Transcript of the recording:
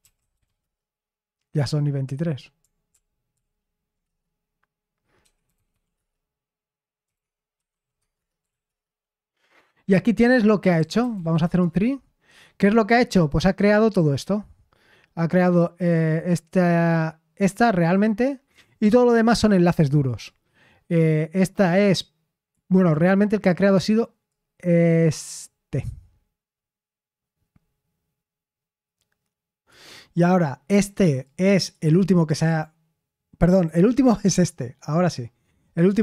Ya son y 23. Y aquí tienes lo que ha hecho. Vamos a hacer un tree. ¿Qué es lo que ha hecho? Pues ha creado todo esto. Ha creado esta realmente, y todo lo demás son enlaces duros. Esta es, bueno, realmente el que ha creado ha sido este. Y ahora este es el último que se ha... Perdón, el último es este, ahora sí. El último